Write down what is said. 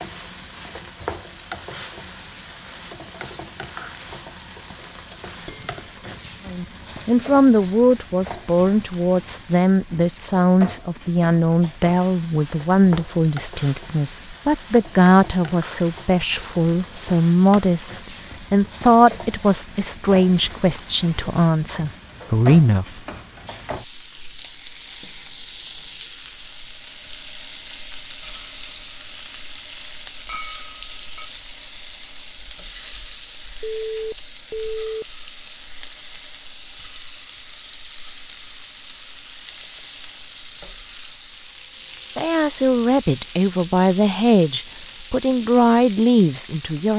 And from the wood was borne towards them the sounds of the unknown bell with wonderful distinctness. But the garter was so bashful, so modest, and thought it was a strange question to answer. Arena. There's a rabbit over by the hedge, putting dried leaves into your